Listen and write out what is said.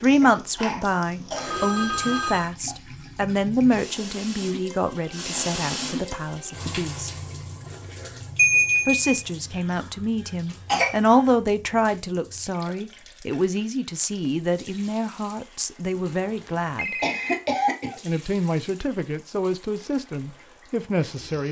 3 months went by, only too fast, and then the merchant and Beauty got ready to set out for the palace of the Beast. Her sisters came out to meet him, and although they tried to look sorry, it was easy to see that in their hearts they were very glad. And obtain my certificate so as to assist him, if necessary,